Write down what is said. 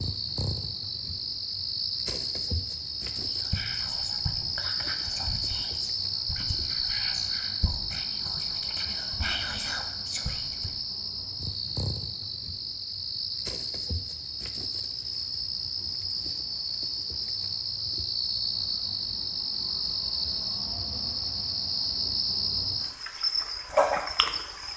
(no speech)